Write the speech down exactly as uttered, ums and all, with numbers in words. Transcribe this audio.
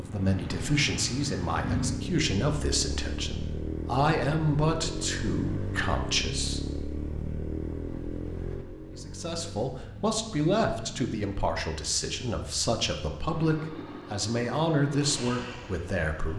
the many deficiencies in my execution of this intention. I am but too conscious. Successful must be left to the impartial decision of such of the public as may honor this work with their permission.